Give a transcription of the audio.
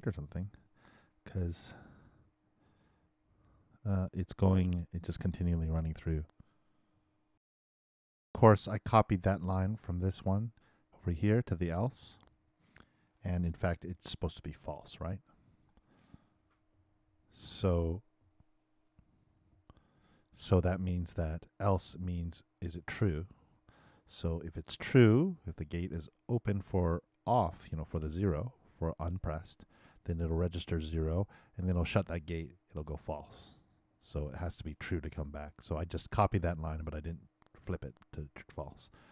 or something, because it's just continually running through. Of course, I copied that line from this one over here to the else, and in fact, it's supposed to be false, right? So that means that else means, is it true? So if it's true, if the gate is open for off, for the 0, for unpressed, then it'll register 0, and then it'll shut that gate, it'll go false. So it has to be true to come back. So I just copied that line, but I didn't flip it to false.